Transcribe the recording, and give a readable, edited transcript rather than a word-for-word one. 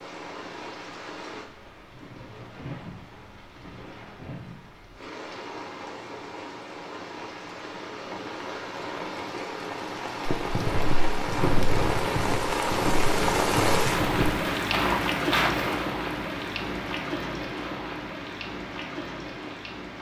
(no speech)